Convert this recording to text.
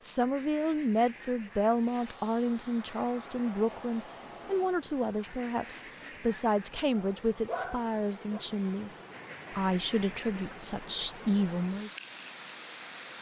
Somerville, Medford, Belmont, Arlington, Charleston, Brooklyn, and one or two others perhaps, besides Cambridge with its spires and chimneys. I should attribute such evil motives.